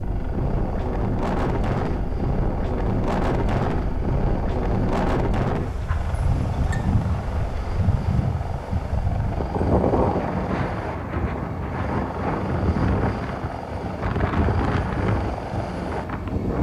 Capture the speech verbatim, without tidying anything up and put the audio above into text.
(no speech)